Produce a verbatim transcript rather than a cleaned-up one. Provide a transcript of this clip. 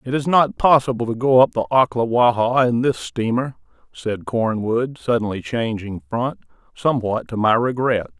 "It is not possible to go up the Ocklawaha in this steamer," said Cornwood, suddenly changing front, somewhat to my regret.